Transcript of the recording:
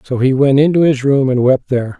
So he went into his room and wept there.